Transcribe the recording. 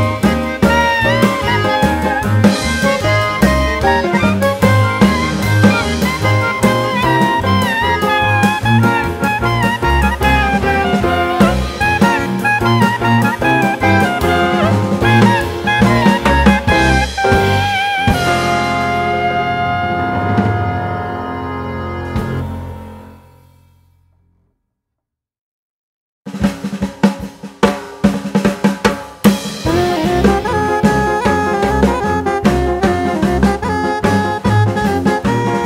(no speech)